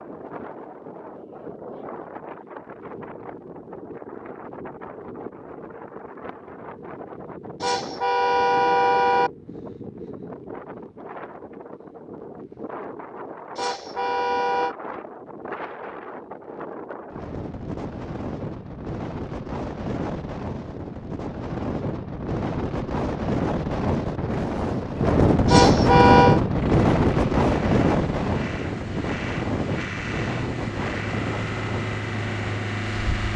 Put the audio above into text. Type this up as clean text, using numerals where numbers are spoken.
(no speech)